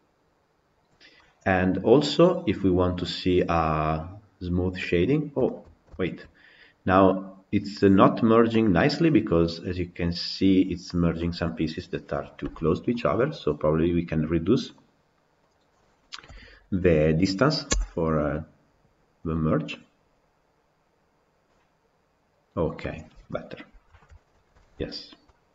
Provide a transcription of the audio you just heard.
And also, if we want to see a smooth shading, oh, wait, now it's not merging nicely because, as you can see, it's merging some pieces that are too close to each other. So probably we can reduce the distance for the merge. Okay, better. Yes.